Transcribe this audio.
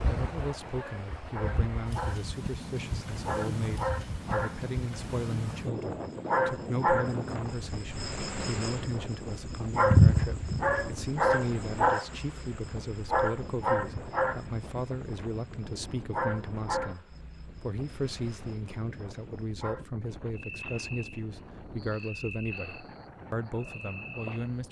Whatever was spoken of, he would bring round to the superstitiousness of old maids, or the petting and spoiling of children. He took no part in the conversation, paid no attention to us upon the entire trip. It seems to me that it is chiefly because of his political views that my father is reluctant to speak of going to Moscow, for he foresees the encounters that would result from his way of expressing his views regardless of anybody. Guard both of them, while you and Mr.